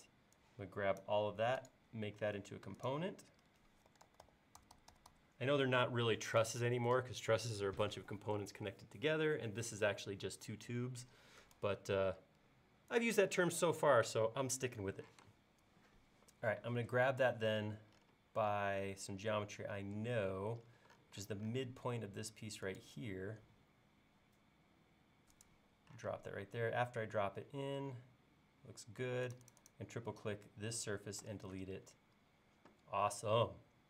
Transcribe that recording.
I'm going to grab all of that, make that into a component. I know they're not really trusses anymore because trusses are a bunch of components connected together, and this is actually just 2 tubes. But I've used that term so far, so I'm sticking with it. All right, I'm going to grab that then by some geometry I know, which is the midpoint of this piece right here. Drop that right there. After I drop it in, looks good, and triple click this surface and delete it. Awesome.